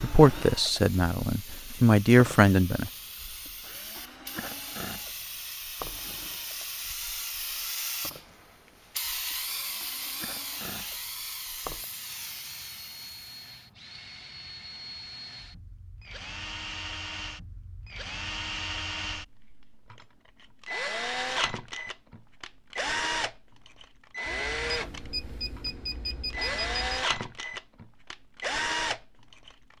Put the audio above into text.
"Report this," said Madeline, "to my dear friend and benefactor."